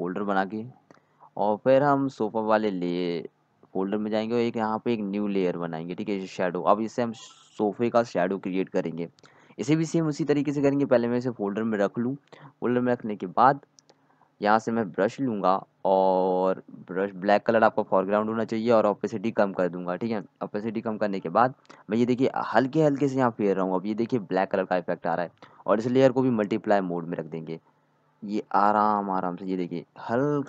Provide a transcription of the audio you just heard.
Folder बना के, और फिर हम सोफा वाले फोल्डर में जाएंगे और यहाँ पे एक न्यू लेयर बनाएंगे, ठीक है, शेडो। अब इससे हम सोफे का शेडो क्रिएट करेंगे। इसे भी सेम उसी तरीके से करेंगे। पहले मैं इसे फोल्डर में रख लूँ। फोल्डर में रखने के बाद यहाँ से मैं ब्रश लूँगा और ब्रश ब्लैक कलर आपका फॉरग्राउंड होना चाहिए और ऑपेसिटी कम कर दूंगा, ठीक है। ऑपेसिटी कम करने के बाद मैं ये देखिए हल्के हल्के से यहाँ फेर रहा हूँ। अब ये देखिए ब्लैक कलर का इफेक्ट आ रहा है। और इस लेयर को भी मल्टीप्लाई मोड में रख देंगे। ये आराम से ये देखिए हल्का